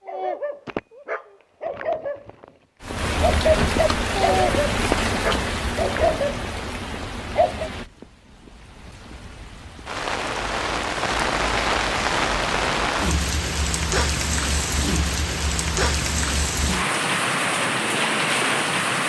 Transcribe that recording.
(no speech)